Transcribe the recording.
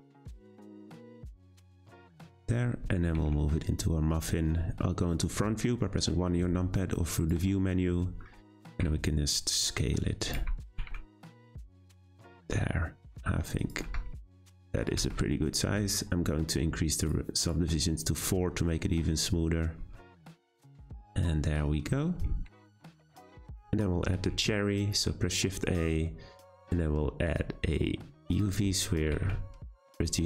There, and then we'll move it into our muffin. I'll go into front view by pressing 1 on your numpad or through the view menu, and then we can just scale it. There, I think that is a pretty good size. I'm going to increase the subdivisions to 4 to make it even smoother. And there we go. And then we'll add the cherry, so press Shift A, and then we'll add a UV sphere. Press the